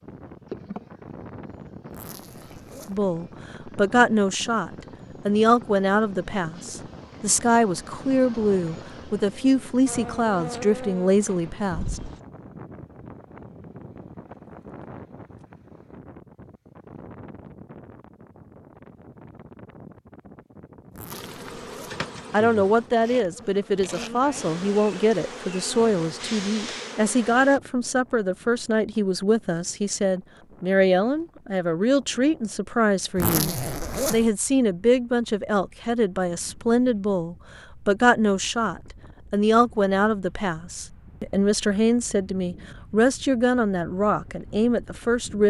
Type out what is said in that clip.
Bull, but got no shot, and the elk went out of the pass. The sky was clear blue, with a few fleecy clouds drifting lazily past. I don't know what that is, but if it is a fossil, he won't get it, for the soil is too deep. As he got up from supper the first night he was with us, he said, "Mary Ellen, I have a real treat and surprise for you." They had seen a big bunch of elk headed by a splendid bull, but got no shot, and the elk went out of the pass. And Mr. Haynes said to me, "Rest your gun on that rock and aim at the first ridge."